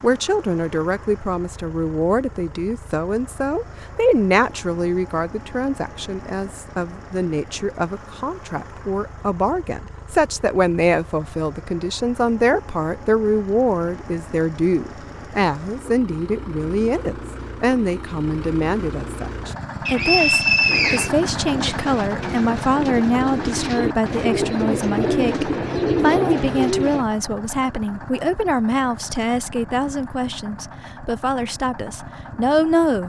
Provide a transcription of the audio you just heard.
Where children are directly promised a reward if they do so and so, they naturally regard the transaction as of the nature of a contract or a bargain, such that when they have fulfilled the conditions on their part, the reward is their due, as indeed it really is, and they come and demand it as such. At this, his face changed color, and my father, now disturbed by the extra noise of my kick, finally began to realize what was happening. We opened our mouths to ask 1,000 questions, but Father stopped us. No,